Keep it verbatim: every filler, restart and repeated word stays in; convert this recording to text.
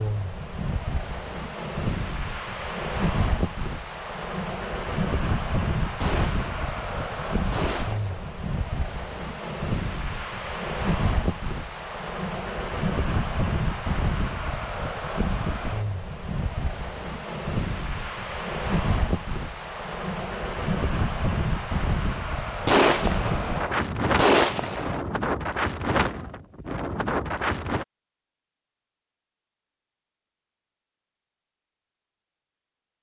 (no speech)